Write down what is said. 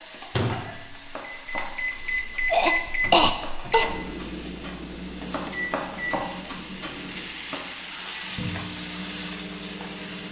(no speech)